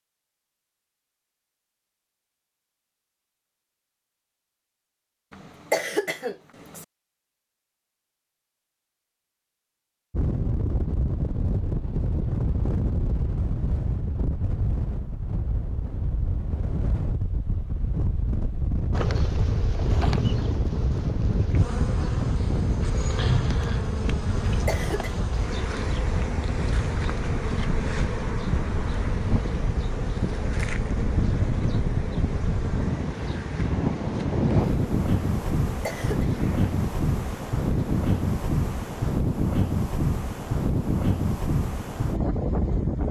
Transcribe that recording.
(no speech)